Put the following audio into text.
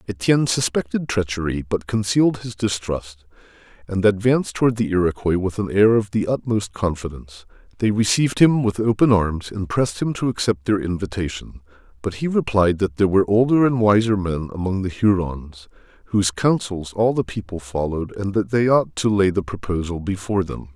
Etienne suspected treachery but concealed his distrust, and advanced toward the Iroquois with an air of the utmost confidence. They received him with open arms and pressed him to accept their invitation, but he replied that there were older and wiser men among the Hurons, whose counsels all the people followed, and that they ought to lay the proposal before them.